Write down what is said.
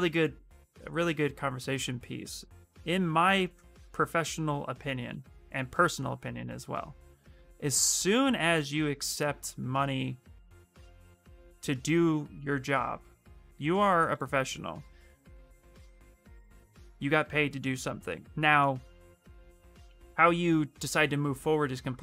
really good conversation piece, in my professional opinion and personal opinion as well. As soon as you accept money to do your job, you are a professional. You got paid to do something. Now, how you decide to move forward is completely